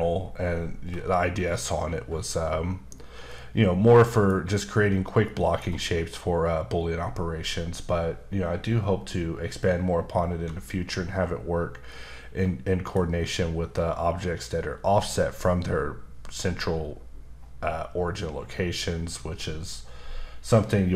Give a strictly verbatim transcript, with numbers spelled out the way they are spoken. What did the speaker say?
and the idea I saw in it was, um, you know, more for just creating quick blocking shapes for uh, Boolean operations. But, you know, I do hope to expand more upon it in the future and have it work in, in coordination with uh, objects that are offset from their central uh, origin locations, which is something